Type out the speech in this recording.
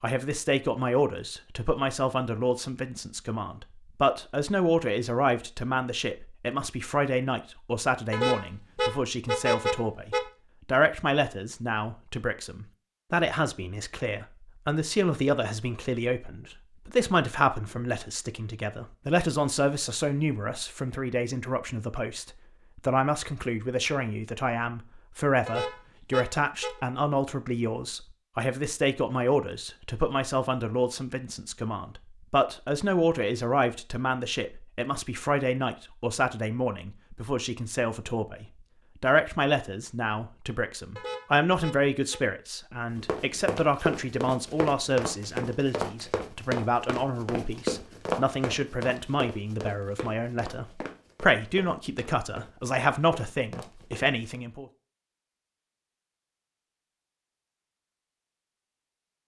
I have this day got my orders to put myself under Lord St. Vincent's command. But as no order is arrived to man the ship, it must be Friday night or Saturday morning before she can sail for Torbay. Direct my letters, now, to Brixham. That it has been is clear, and the seal of the other has been clearly opened. But this might have happened from letters sticking together. The letters on service are so numerous from 3 days' interruption of the post, that I must conclude with assuring you that I am, forever, your attached and unalterably yours. I have this day got my orders to put myself under Lord St. Vincent's command. But as no order is arrived to man the ship, it must be Friday night or Saturday morning before she can sail for Torbay. Direct my letters, now, to Brixham. I am not in very good spirits, and, except that our country demands all our services and abilities to bring about an honourable peace, nothing should prevent my being the bearer of my own letter. Pray do not keep the cutter, as I have not a thing, if anything important.